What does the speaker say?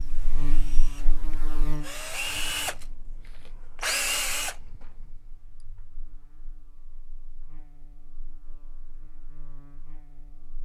(no speech)